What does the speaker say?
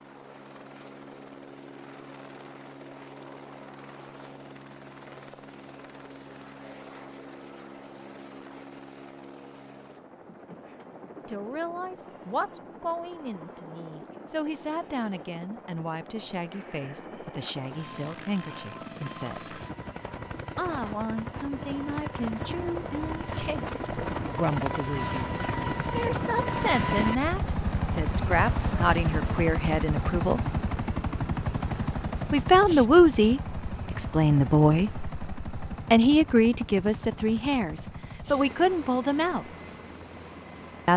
To realize what's going into me. So he sat down again and wiped his shaggy face with a shaggy silk handkerchief and said, I want something I can chew and taste, grumbled the Woozy. There's some sense in that, said Scraps, nodding her queer head in approval. We found the Woozy, explained the boy, and he agreed to give us the 3 hairs, but we couldn't pull them out.